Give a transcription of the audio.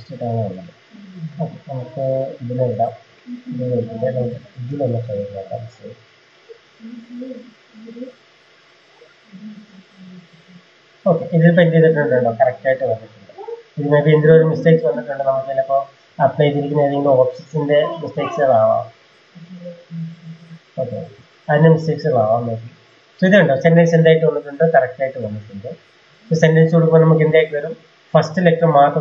kita നമുക്ക് ഇതിലിടാം. ഇതിലുള്ള കാര്യങ്ങളാണ് ശരി. ഓക്കെ, ഇതിപ്പോൾ എന്ത് ചെയ്തിട്ടുണ്ടോ കറക്റ്റായിട്ട് വന്നിട്ടുണ്ട്. ഇത് മേ ബി എന്തെങ്കിലും ഒരു മിസ്റ്റേക്സ് വന്നിട്ടുണ്ട്. നമുക്ക് ചിലപ്പോൾ അപ്ലൈ ചെയ്തിരിക്കുന്ന ഏതെങ്കിലും ഓപ്ഷൻസിൻ്റെ മിസ്റ്റേക്സുകളാവാം. ഓക്കെ, അതിൻ്റെ മിസ്റ്റേക്സുകളാവാം മേ ബി. സോ ഇതുണ്ടോ സെൻറ്റൻസ് എന്തായിട്ട് വന്നിട്ടുണ്ട്, കറക്റ്റായിട്ട് വന്നിട്ടുണ്ട്. സെൻറ്റൻസ് കൊടുക്കുമ്പോൾ നമുക്ക് എന്തായിട്ട് വരും, ഫസ്റ്റ് ലെറ്റർ മാത്രം